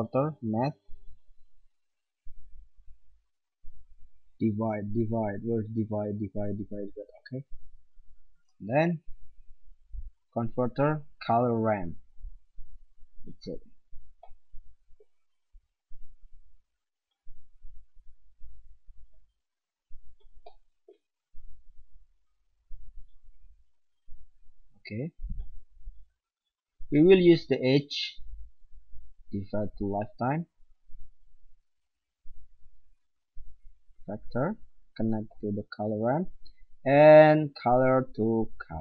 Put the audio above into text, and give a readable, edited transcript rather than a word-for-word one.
author math divide where's divide okay, then converter color ramp, that's it. Okay, we will use the age divide to lifetime vector, connect to the color ramp and color to color.